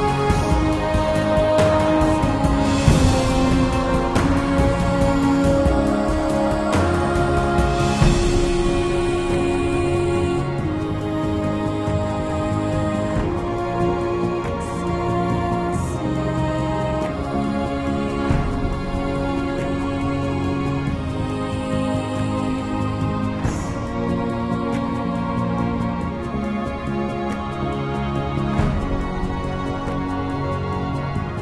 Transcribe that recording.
(no speech)